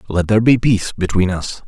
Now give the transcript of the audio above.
Let there be peace between us.